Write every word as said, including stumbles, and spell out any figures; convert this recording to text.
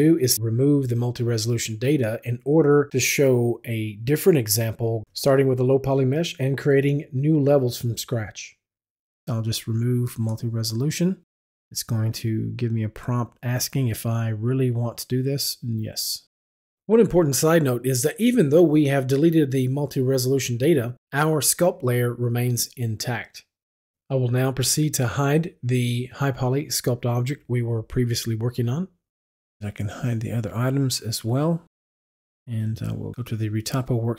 do is remove the multi-resolution data in order to show a different example, starting with a low poly mesh and creating new levels from scratch. I'll just remove multi-resolution. It's going to give me a prompt asking if I really want to do this, and yes. One important side note is that even though we have deleted the multi-resolution data, our sculpt layer remains intact. I will now proceed to hide the high poly sculpt object we were previously working on. I can hide the other items as well. And I will go to the Retopo workspace